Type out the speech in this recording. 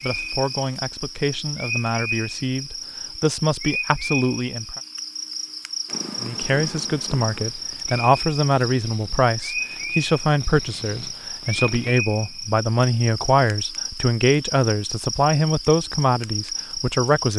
the foregoing explication of the matter be received, this must be absolutely impracticable. When he carries his goods to market, and offers them at a reasonable price, he shall find purchasers, and shall be able, by the money he acquires, to engage others to supply him with those commodities which are requisite